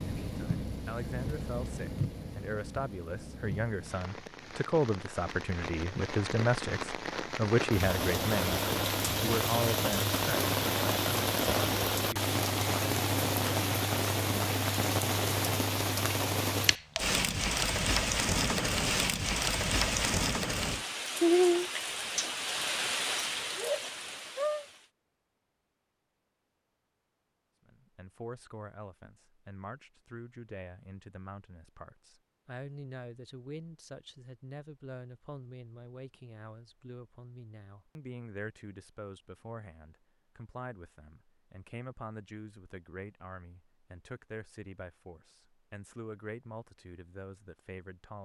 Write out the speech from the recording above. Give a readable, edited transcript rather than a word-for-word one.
Alexandra fell sick, and Aristobulus, her younger son, took hold of this opportunity with his domestics, of which he had a great many, who were all of them and 80 elephants, and marched through Judea into the mountainous parts. I only know that a wind such as had never blown upon me in my waking hours blew upon me now. Being thereto disposed beforehand, complied with them, and came upon the Jews with a great army, and took their city by force, and slew a great multitude of those that favoured Ptolemy.